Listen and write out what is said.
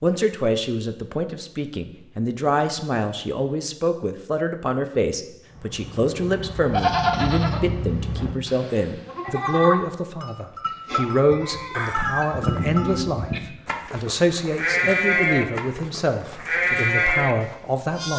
Once or twice she was at the point of speaking, and the dry smile she always spoke with fluttered upon her face, but she closed her lips firmly, and even bit them to keep herself in. The glory of the Father. He rose in the power of an endless life, and associates every believer with himself in the power of that life.